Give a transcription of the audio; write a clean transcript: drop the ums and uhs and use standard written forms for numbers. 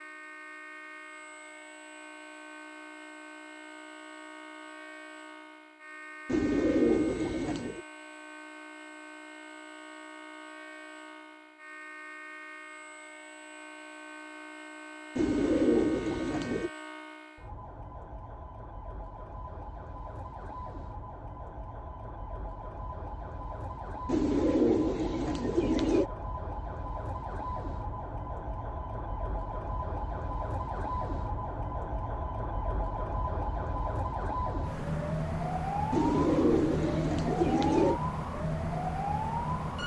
(no speech)